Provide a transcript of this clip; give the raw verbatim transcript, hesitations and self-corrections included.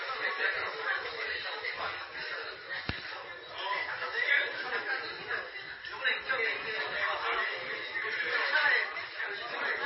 (no speech)